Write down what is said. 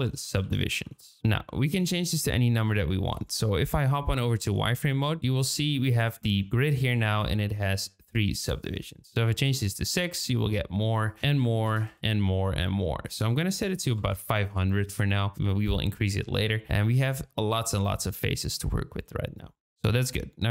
subdivisions. Now we can change this to any number that we want. So if I hop on over to wireframe mode, you will see we have the grid here now, and it has 3 subdivisions. So if I change this to 6, you will get more and more and more and more. So I'm going to set it to about 500 for now, but we will increase it later. And we have lots and lots of faces to work with right now. So that's good. Now